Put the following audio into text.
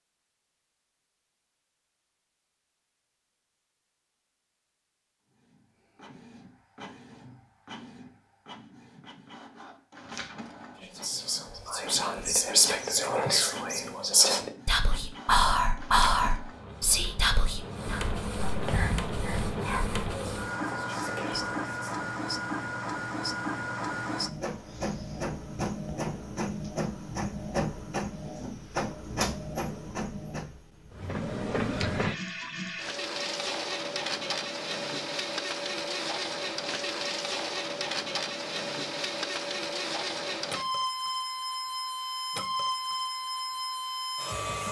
WRRCW.